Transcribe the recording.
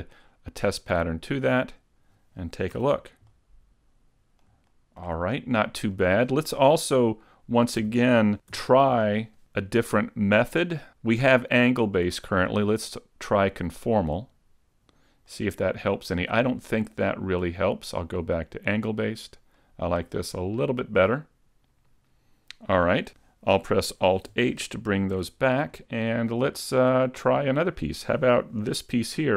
a test pattern to that and take a look. All right, not too bad. Let's also once again try a different method. We have angle base currently. Let's try conformal. See if that helps any. I don't think that really helps. I'll go back to angle based. I like this a little bit better. All right, I'll press Alt-H to bring those back, and let's try another piece. How about this piece here?